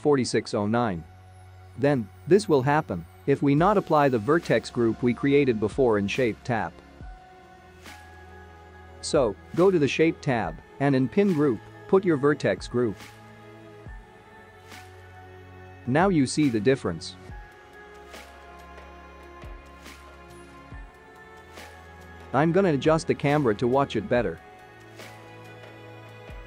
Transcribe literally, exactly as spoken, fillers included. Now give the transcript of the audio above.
forty-six oh nine. Then, this will happen if we not apply the vertex group we created before in Shape tab. So, go to the Shape tab and in Pin Group, put your vertex group. Now you see the difference. I'm gonna adjust the camera to watch it better.